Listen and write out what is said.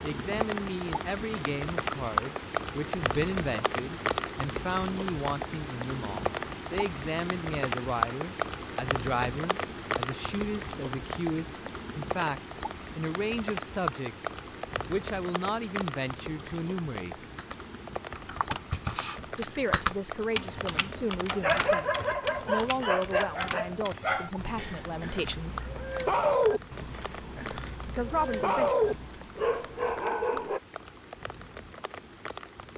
Examine me in every game of cards which has been invented, and found me wanting in them all. They examined me as a rider, as a driver, as a shootist, as a cueist, in fact, in a range of subjects which I will not even venture to enumerate. The spirit of this courageous woman soon resumed its own, no longer overwhelmed by indulgence in compassionate lamentations. Because Robin's adventure